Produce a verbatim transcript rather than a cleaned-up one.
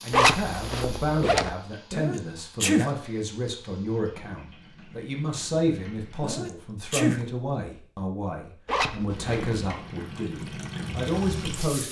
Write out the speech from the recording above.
And you have, or bound to have, that tenderness for the life he has risked on your account, that you must save him, if possible, from throwing it away, our way, and would take us up with you. I'd always proposed